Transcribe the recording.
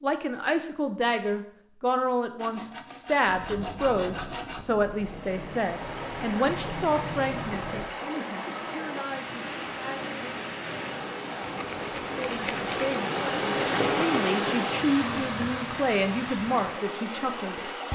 Like an icicle dagger, Goneril at once stabbed and froze, so at least they said, and when she saw frankness and innocence tyrannized with aggravated made her disdain her. Plainly she chewed her blue clay, and you could mark that she chuckled.